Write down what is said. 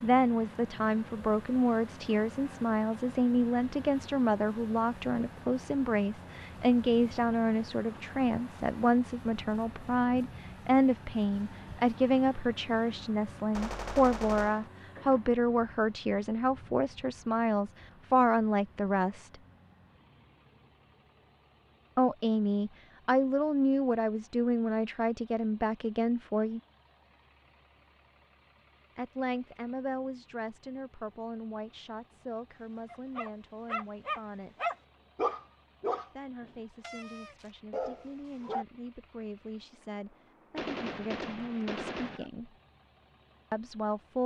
Then was the time for broken words, tears, and smiles as Amy leant against her mother, who locked her in a close embrace and gazed on her in a sort of trance, at once of maternal pride and of pain, at giving up her cherished nestling. Poor Laura! How bitter were her tears, and how forced her smiles, far unlike the rest. "Oh, Amy, I little knew what I was doing when I tried to get him back again for you." At length Amabel was dressed in her purple and white shot silk, her muslin mantle, and white bonnet. Then her face assumed an expression of dignity, and gently but gravely she said, "I think you forget to whom you are speaking." While full